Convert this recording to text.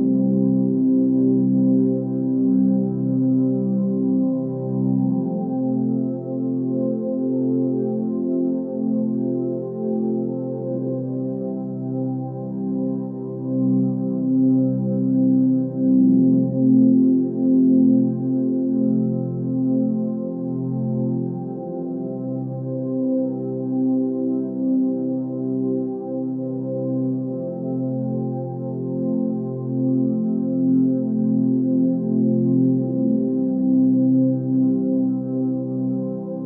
(no speech)